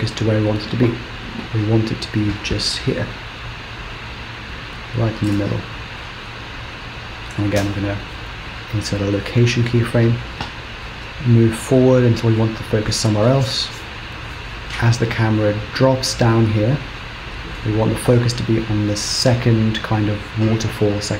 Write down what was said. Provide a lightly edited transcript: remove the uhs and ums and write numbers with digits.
as to where we want it to be. We want it to be just here, right in the middle. And again, I'm going to insert a location keyframe, move forward until we want to focus somewhere else. As the camera drops down here, we want the focus to be on the second kind of waterfall,